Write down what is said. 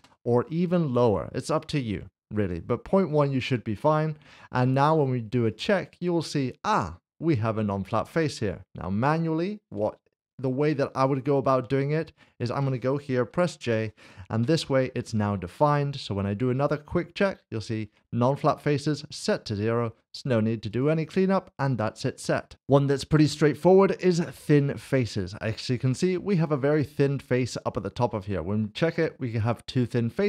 or even lower. It's up to you, really. But 0.1, you should be fine. And now when we do a check, you will see, we have a non-flat face here. Now manually, the way that I would go about doing it is I'm going to go here, press J, and this way it's now defined. So when I do another quick check, you'll see non-flat faces set to 0. So no need to do any cleanup, and that's it set. One that's pretty straightforward is thin faces. As you can see, we have a very thin face up at the top of here. When we check it, we have 2 thin faces.